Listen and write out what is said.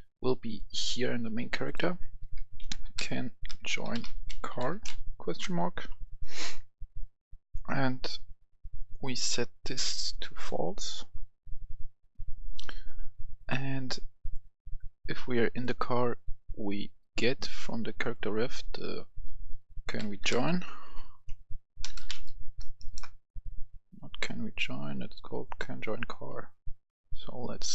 will be here in the main character. Can join car ? And we set this to false. And if we are in the car, we get from the character ref the can we join? What can we join? It's called can join car. So let's